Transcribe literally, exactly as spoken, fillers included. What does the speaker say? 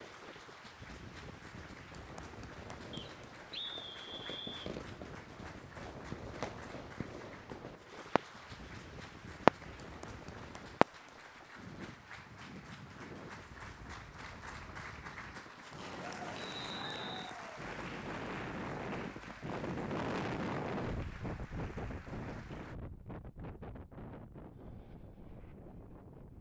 (no speech)